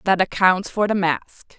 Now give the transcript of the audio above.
that accounts for the mask.